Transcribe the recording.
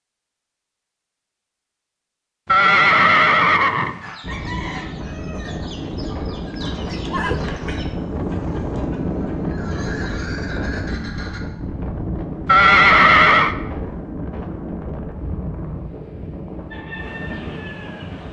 (no speech)